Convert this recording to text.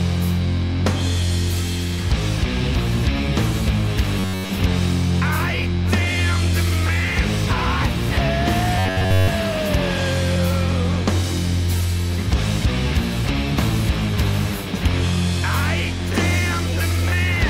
(no speech)